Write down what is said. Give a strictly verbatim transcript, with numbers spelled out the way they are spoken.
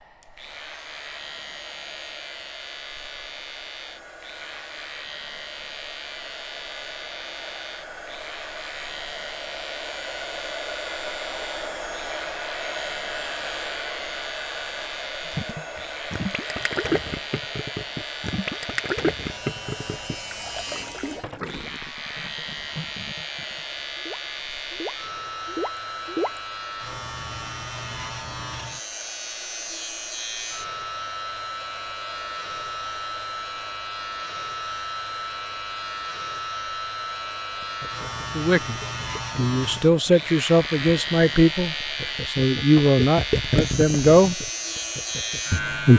Wicked, do you still set yourself against my people so that you will not let them go?